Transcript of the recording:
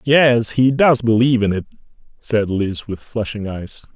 "Yes, he does believe in it," said Liz with flashing eyes.